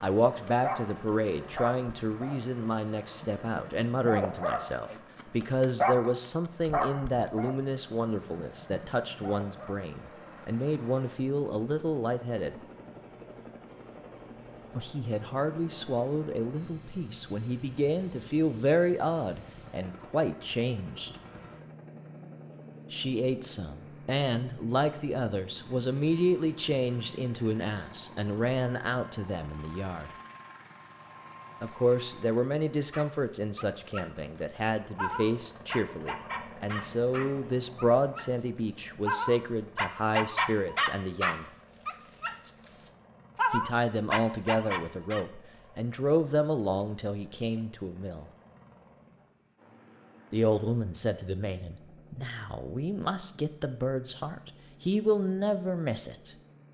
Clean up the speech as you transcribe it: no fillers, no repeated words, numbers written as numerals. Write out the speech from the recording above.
I walked back to the parade, trying to reason my next step out, and muttering to myself, because there was something in that luminous wonderfulness that touched one's brain, and made one feel a little lightheaded. But he had hardly swallowed a little piece when he began to feel very odd, and quite changed. She ate some, and, like the others, was immediately changed into an ass, and ran out to them in the yard. Of course, there were many discomforts in such camping that had to be faced cheerfully, and so this broad sandy beach was sacred to high spirits and the young. He tied them all together with a rope, and drove them along till he came to a mill. The old woman said to the maiden, "Now we must get the bird's heart. He will never miss it."